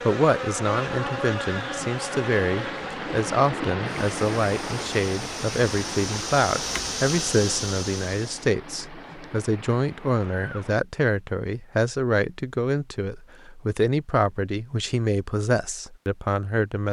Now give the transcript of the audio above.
But what is non-intervention seems to vary as often as the light and shade of every fleeting cloud. Every citizen of the United States, as a joint owner of that territory, has the right to go into it with any property which he may possess upon her domestic